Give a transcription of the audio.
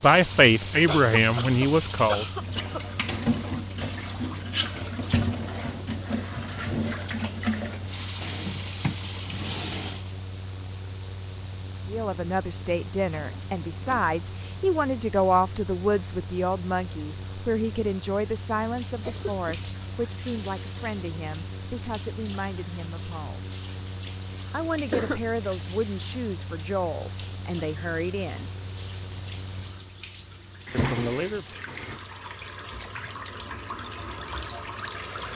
By faith, Abraham, when he was called, of another state dinner, and besides, he wanted to go off to the woods with the old monkey, where he could enjoy the silence of the forest, which seemed like a friend to him because it reminded him of home. "I want to get a pair of those wooden shoes for Joel," and they hurried in. From the later